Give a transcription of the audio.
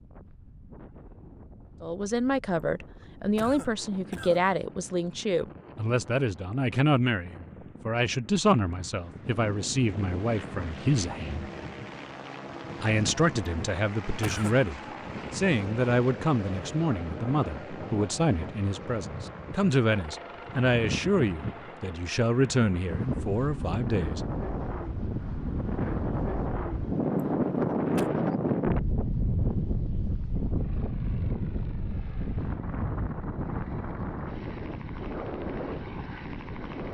It was in my cupboard, and the only person who could get at it was Ling Chu. Unless that is done, I cannot marry him, for I should dishonor myself if I received my wife from his hand. I instructed him to have the petition ready, saying that I would come the next morning with the mother, who would sign it in his presence. Come to Venice, and I assure you that you shall return here in 4 or 5 days.